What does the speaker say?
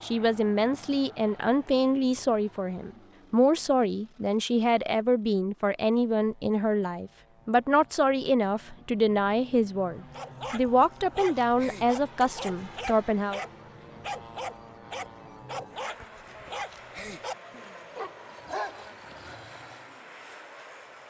She was immensely and unfeignedly sorry for him, more sorry than she had ever been for anyone in her life, but not sorry enough to deny his word. They walked up and down as of custom, Torpenhow.